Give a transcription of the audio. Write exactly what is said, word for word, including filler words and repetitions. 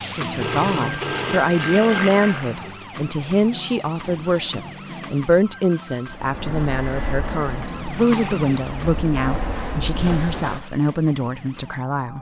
was her god, her ideal of manhood, and to him she offered worship and burnt incense after the manner of her kind. Rose at the window, looking out, and she came herself and opened the door to Mister Carlyle.